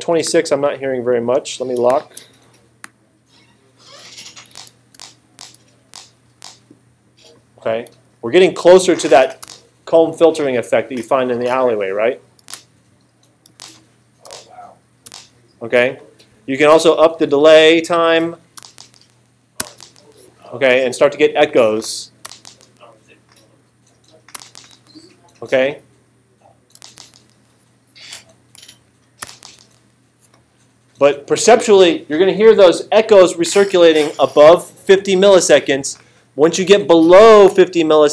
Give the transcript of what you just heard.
26, I'm not hearing very much. Let me lock. Okay, we're getting closer to that comb filtering effect that you find in the alleyway, right? Okay, you can also up the delay time, okay, and start to get echoes. Okay. But perceptually, you're going to hear those echoes recirculating above 50 milliseconds. Once you get below 50 milliseconds,